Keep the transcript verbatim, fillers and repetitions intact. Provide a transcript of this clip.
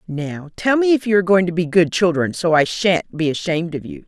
Now, tell me if you're going to be good children, so I shan't be ashamed of you.